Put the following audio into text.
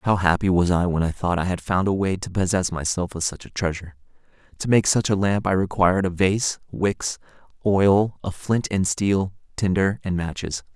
How happy was I when I thought I had found a way to possess myself of such a treasure. To make such a lamp I required a vase, wicks, oil, a flint and steel, tinder, and matches.